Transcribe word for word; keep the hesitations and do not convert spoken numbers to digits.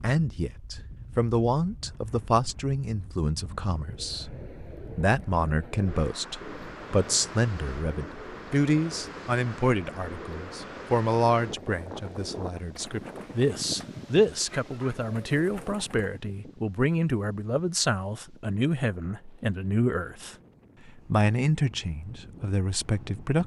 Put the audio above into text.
And yet, from the want of the fostering influence of commerce, that monarch can boast but slender revenue. Duties on imported articles form a large branch of this latter description. This, this, coupled with our material prosperity, will bring into our beloved South a new heaven and a new earth. By an interchange of their respective production.